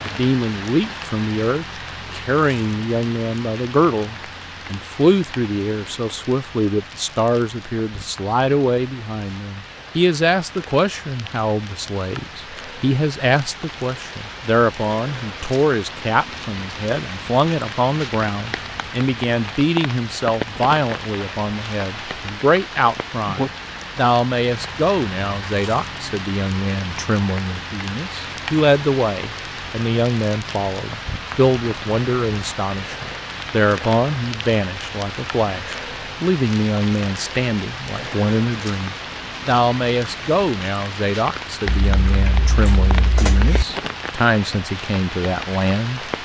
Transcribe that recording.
The demon leaped from the earth, carrying the young man by the girdle, and flew through the air so swiftly that the stars appeared to slide away behind them. He has asked the question, howled the slaves. He has asked the question. Thereupon he tore his cap from his head and flung it upon the ground, and began beating himself violently upon the head, with great outcry. Thou mayest go now, Zadok, said the young man, trembling with eagerness. He led the way, and the young man followed, filled with wonder and astonishment. Thereupon he vanished like a flash, leaving the young man standing like one in a dream. Thou mayest go now, Zadok, said the young man, trembling with eagerness. Time since he came to that land,